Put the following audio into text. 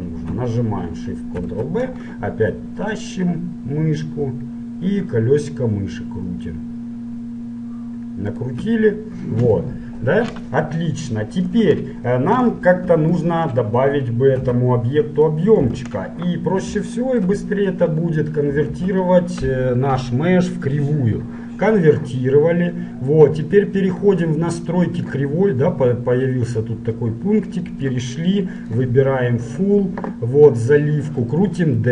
Нажимаем Shift-Ctrl-B, опять тащим мышку и колесико мыши крутим. Накрутили, вот, да, отлично. Теперь нам как-то нужно добавить бы этому объекту объемчика, и проще всего и быстрее это будет конвертировать наш меш в кривую. Конвертировали, вот, теперь переходим в настройки кривой, да, появился тут такой пунктик, перешли, выбираем Full, вот, заливку, крутим D.